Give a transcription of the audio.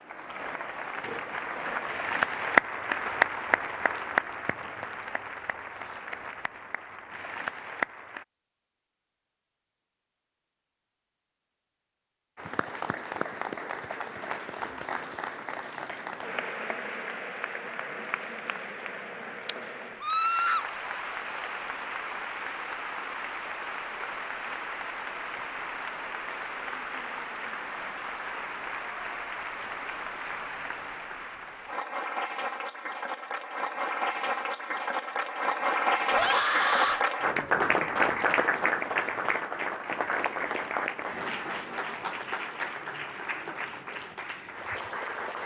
(no speech)